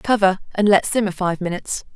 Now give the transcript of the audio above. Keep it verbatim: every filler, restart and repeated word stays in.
Cover and let simmer five minutes.